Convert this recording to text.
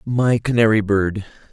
My canary bird.